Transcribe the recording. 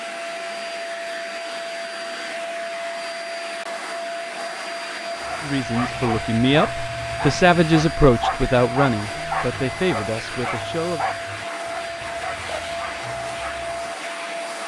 Reasons for looking me up. The savages approached without running, but they favored us with a show of